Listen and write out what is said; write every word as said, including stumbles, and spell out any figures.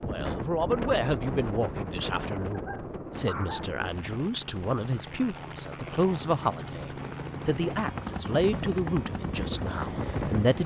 "Well, Robert, where have you been walking this afternoon?" said Mister Andrews to one of his pupils at the close of a holiday. That the axe is laid to the root of it just now, and that it